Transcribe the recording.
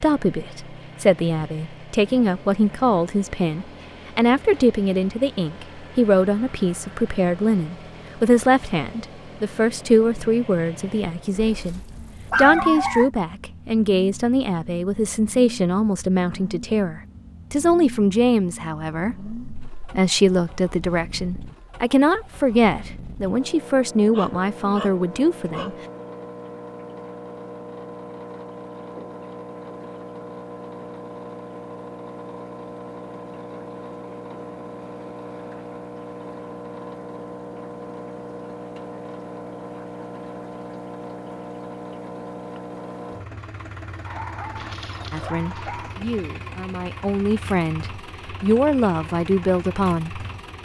"Stop a bit," said the abbé, taking up what he called his pen, and after dipping it into the ink, he wrote on a piece of prepared linen, with his left hand, the first 2 or 3 words of the accusation. Dantès drew back and gazed on the abbé with a sensation almost amounting to terror. "'Tis only from James, however," as she looked at the direction. "I cannot forget that when she first knew what my father would do for them, Catherine, you are my only friend. Your love I do build upon.